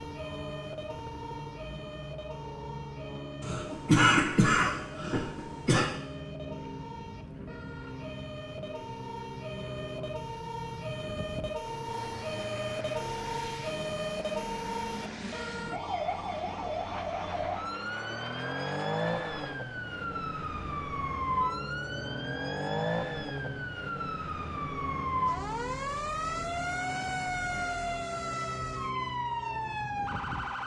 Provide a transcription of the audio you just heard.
(no speech)